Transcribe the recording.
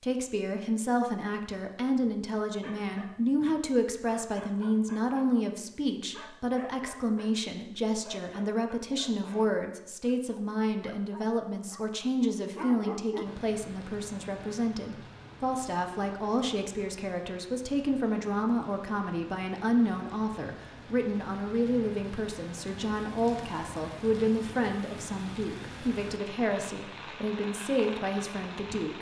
Shakespeare, himself an actor and an intelligent man, knew how to express by the means not only of speech, but of exclamation, gesture, and the repetition of words, states of mind and developments or changes of feeling taking place in the persons represented. Falstaff, like all Shakespeare's characters, was taken from a drama or comedy by an unknown author, written on a really living person, Sir John Oldcastle, who had been the friend of some duke. Convicted of heresy, but had been saved by his friend the duke.